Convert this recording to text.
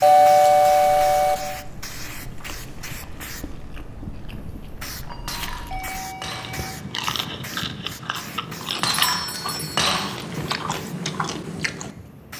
(no speech)